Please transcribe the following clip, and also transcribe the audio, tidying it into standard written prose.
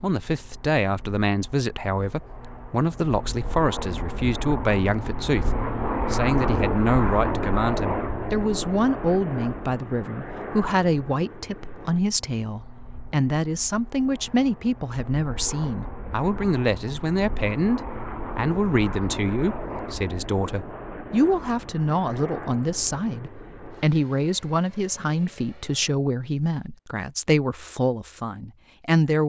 On the 5th day after the man's visit, however, one of the Loxley foresters refused to obey young Fitzooth, saying that he had no right to command him. There was one old mink by the river who had a white tip on his tail, and that is something which many people have never seen. "I will bring the letters when they are penned, and will read them to you," said his daughter. "You will have to gnaw a little on this side," and he raised one of his hind feet to show where he met. They were full of fun, and there